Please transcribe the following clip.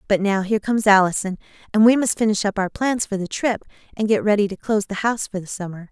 But now here comes Allison, and we must finish up our plans for the trip and get ready to close the house for the summer.